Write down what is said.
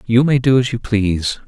You may do as you please.